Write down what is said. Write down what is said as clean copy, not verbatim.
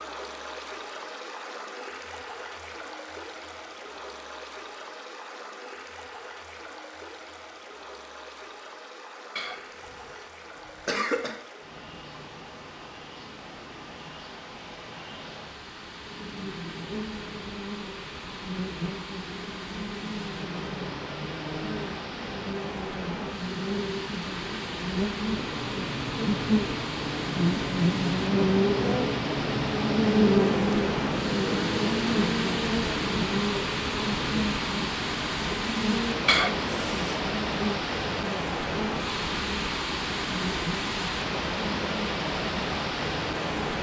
(no speech)